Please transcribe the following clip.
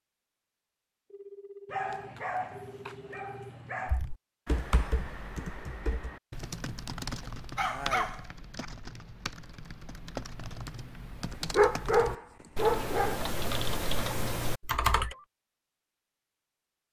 (no speech)